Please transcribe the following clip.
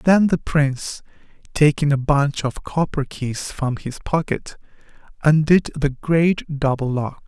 Then the prince, taking a bunch of copper keys from his pocket, undid the great double lock.